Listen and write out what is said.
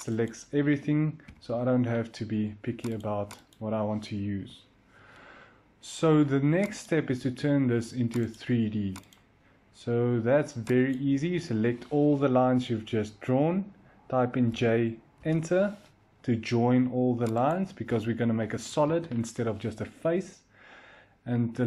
selects everything, so I don't have to be picky about what I want to use. So the next step is to turn this into a 3D. So that's very easy. You select all the lines you've just drawn, type in J, enter to join all the lines, because we're going to make a solid instead of just a face, and